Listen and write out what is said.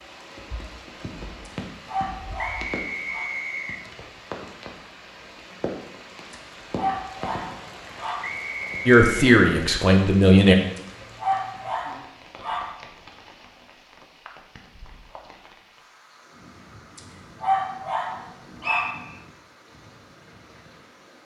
Your theory, exclaimed the millionaire.